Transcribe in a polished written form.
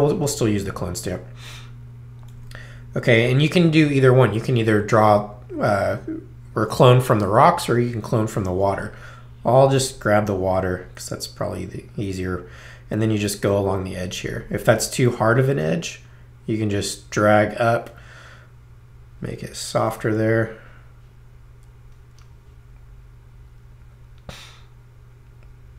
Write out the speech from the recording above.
We'll still use the clone stamp. Okay, and you can do either one. You can either draw or clone from the rocks, or you can clone from the water. I'll just grab the water because that's probably the easier. And then you just go along the edge here. If that's too hard of an edge, you can just drag up, make it softer there.